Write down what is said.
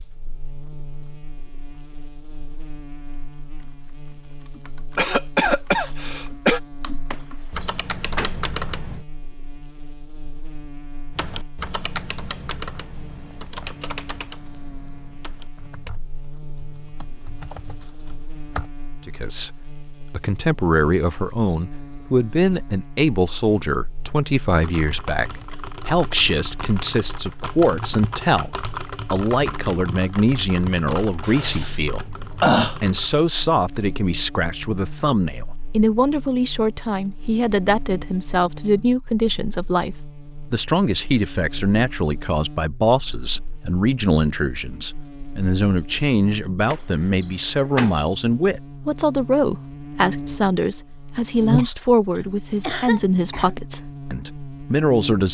A contemporary of her own who had been an able soldier 25 years back. Talc schist consists of quartz and talc, a light-colored magnesian mineral of greasy feel, and so soft that it can be scratched with a thumbnail. In a wonderfully short time, he had adapted himself to the new conditions of life. The strongest heat effects are naturally caused by bosses and regional intrusions, and the zone of change about them may be several miles in width. "What's all the row?" asked Saunders, as he lounged forward with his hands in his pockets. "Minerals are designed